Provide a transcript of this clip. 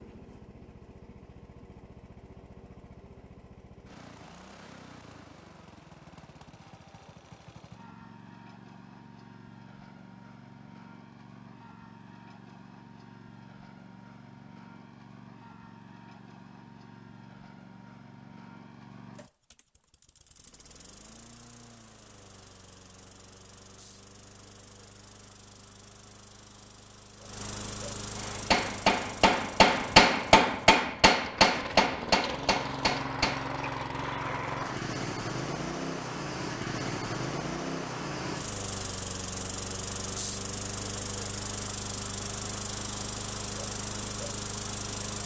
(no speech)